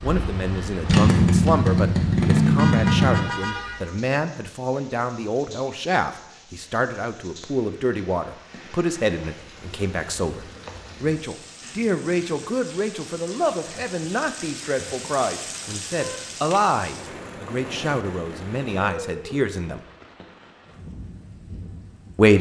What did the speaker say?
One of the men was in a drunken slumber, but his comrade shouted to him that a man had fallen down the old hell shaft. He started out to a pool of dirty water, put his head in it, and came back sober. "Rachel, dear Rachel, good Rachel, for the love of heaven, not these dreadful cries." When he said, "Alive!" a great shout arose, and many eyes had tears in them.